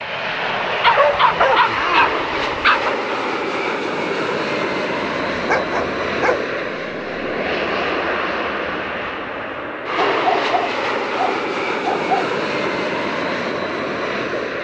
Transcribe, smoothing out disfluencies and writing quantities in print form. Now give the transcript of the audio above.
(no speech)